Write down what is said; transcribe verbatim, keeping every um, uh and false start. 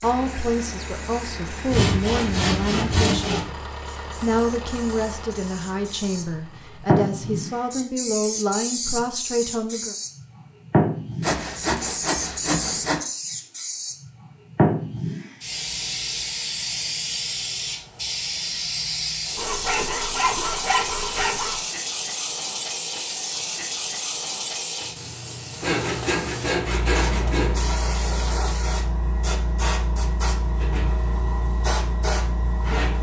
All places were also full of mourning and lamentation. Now the King rested in the high chamber, and as he saw them below lying prostrate on the ground,